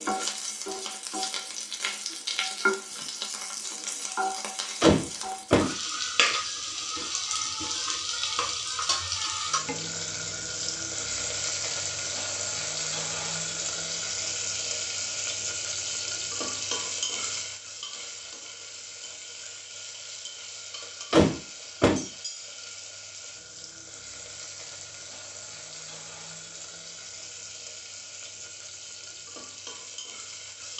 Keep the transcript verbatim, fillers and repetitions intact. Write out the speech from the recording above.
(no speech)